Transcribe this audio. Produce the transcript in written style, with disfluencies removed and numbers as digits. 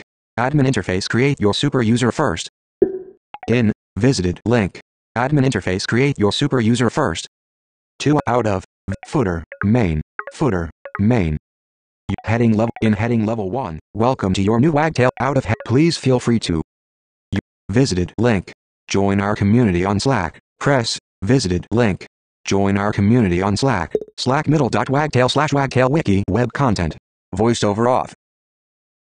Admin interface. Create your super user first. In. Visited. Link. Admin interface. Create your super user first. 2 out of. Footer. Main. Footer. Main. Heading level. In heading level 1. Welcome to your new Wagtail. Out of. Please feel free to. Visited. Link. Join our community on Slack. Press. Visited. Link. Join our community on Slack. Slack middle.wagtail/wagtail wiki. Web content. VoiceOver off.